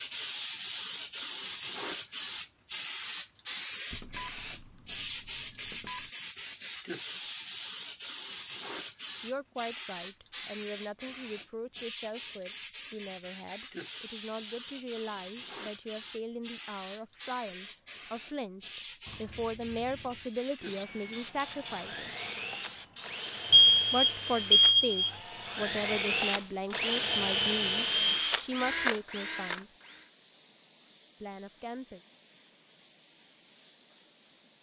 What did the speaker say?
You're quite right, and you have nothing to reproach yourself with. You never had. It is not good to realize that you have failed in the hour of triumph, or flinched before the mere possibility of making sacrifices. But for Dick's sake, whatever this mad blankness might mean, she must make no sound. Plan of camping.